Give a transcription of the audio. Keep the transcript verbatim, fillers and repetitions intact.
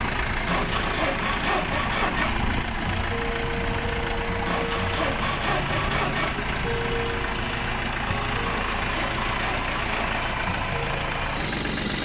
(no speech)